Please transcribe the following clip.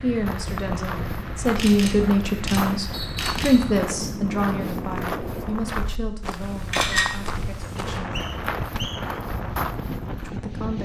"Here, Mr. Denzil," said he in good-natured tones. "Drink this, and draw near the fire. You must be chilled to the bone after our Arctic expedition."